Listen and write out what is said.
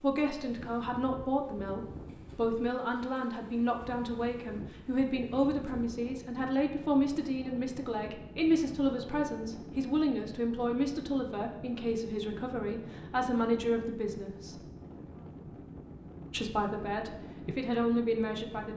Auguste and Co. had not bought the mill; both mill and land had been knocked down to Wakem, who had been over the premises and had laid before Mr Deane and Mr Glegg, in Mrs Tulliver's presence, his willingness to employ Mr Tulliver, in case of his recovery, as the manager of the business. Much as by the bed, if it had only been measured by the